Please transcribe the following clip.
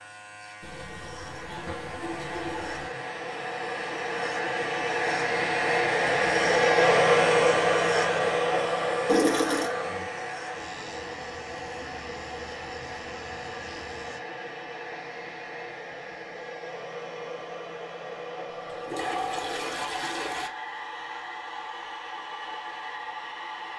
(no speech)